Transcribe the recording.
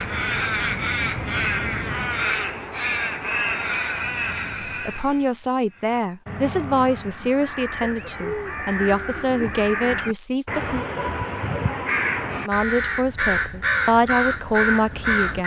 Upon your side there. This advice was seriously attended to, and the officer who gave it received the commanded for his purpose. But I would call the Marquis again.